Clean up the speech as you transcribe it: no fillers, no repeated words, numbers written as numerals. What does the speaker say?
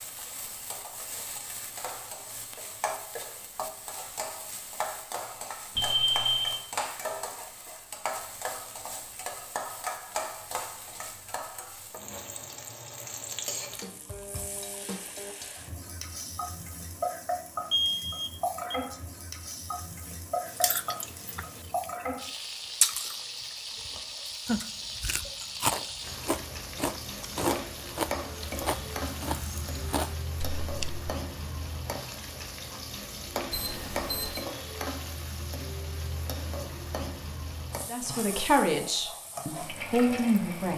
That's for the carriage. Holding your breath.